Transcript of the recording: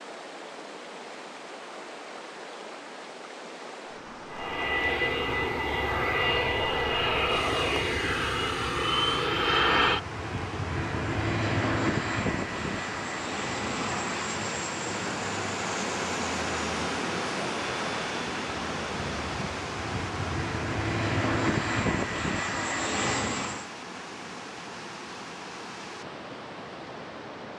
(no speech)